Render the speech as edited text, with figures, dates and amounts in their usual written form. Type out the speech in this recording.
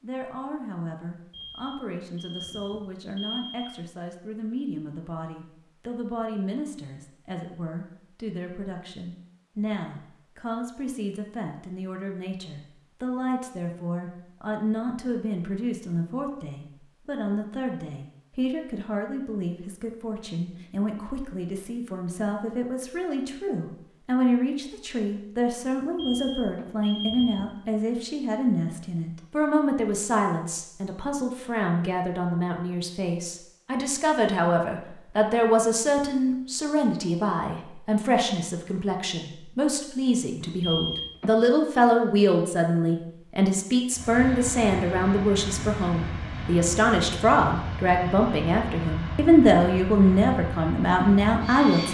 There are, however, operations of the soul which are not exercised through the medium of the body, though the body ministers, as it were, to their production. Now, cause precedes effect in the order of nature. The lights, therefore, ought not to have been produced on the 4th day, but on the 3rd day. Peter could hardly believe his good fortune, and went quickly to see for himself if it was really true. And when he reached the tree, there certainly was a bird flying in and out as if she had a nest in it. For a moment there was silence, and a puzzled frown gathered on the mountaineer's face. I discovered, however, that there was a certain serenity of eye and freshness of complexion, most pleasing to behold. The little fellow wheeled suddenly, and his feet spurned the sand around the bushes for home. The astonished frog dragged bumping after him. Even though you will never climb the mountain now, I will